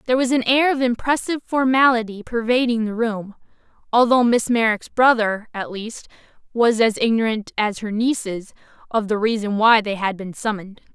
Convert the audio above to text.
There was an air of impressive formality pervading the room, although Miss Merrick's brother, at least, was as ignorant as her nieces of the reason why they had been summoned.